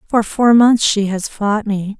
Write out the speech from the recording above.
For 4 months she has fought me.